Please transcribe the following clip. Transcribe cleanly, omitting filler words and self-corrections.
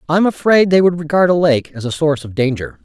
I'm afraid they would regard a lake as a source of danger.